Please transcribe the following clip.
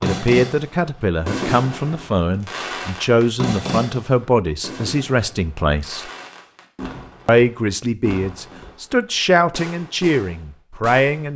It appeared that a caterpillar had come from the fern and chosen the front of her bodice as his resting place. Grey grizzly beards stood shouting and cheering, praying and